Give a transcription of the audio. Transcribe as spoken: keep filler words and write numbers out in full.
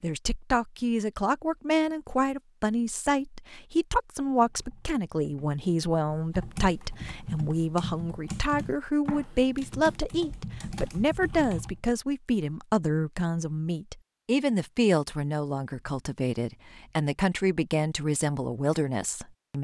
There's Tick-Tock, he's a clockwork man and quite a funny sight. He talks and walks mechanically when he's wound up tight. And we've a hungry tiger who would babies love to eat, but never does because we feed him other kinds of meat. Even the fields were no longer cultivated, and the country began to resemble a wilderness.